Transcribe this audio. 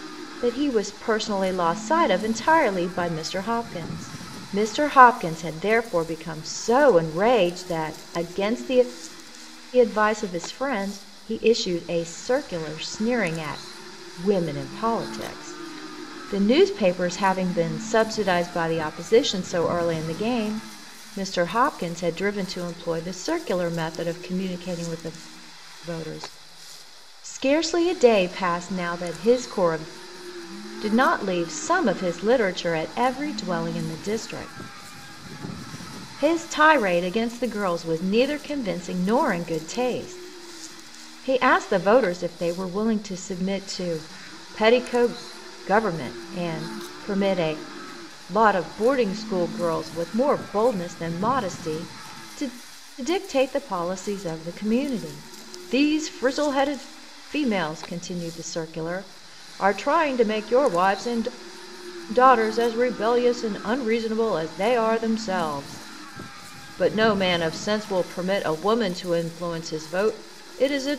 that he was personally lost sight of entirely by Mr. Hopkins. Mr. Hopkins had therefore become so enraged that, against the advice of his friends, he issued a circular sneering at women in politics. The newspapers having been subsidized by the opposition so early in the game, Mr. Hopkins had driven to employ the circular method of communicating with the voters. Scarcely a day passed now that his corps did not leave some of his literature at every dwelling in the district. His tirade against the girls was neither convincing nor in good taste. He asked the voters if they were willing to submit to petticoat government and permit a lot of boarding school girls with more boldness than modesty to dictate the policies of the community. These frizzle-headed females, continued the circular, are trying to make your wives and daughters as rebellious and unreasonable as they are themselves. But no man of sense will permit a woman to influence his vote. It is a